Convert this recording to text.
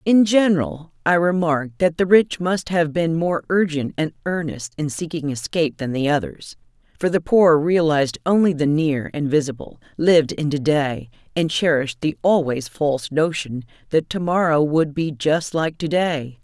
In general, I remarked that the rich must have been more urgent and earnest in seeking escape than the others, for the poor realized only the near and visible, lived in today, and cherished the always false notion that tomorrow would be just like today.